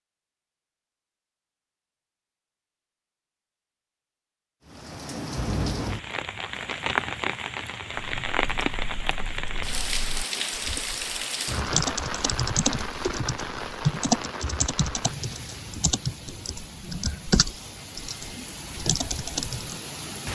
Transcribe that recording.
(no speech)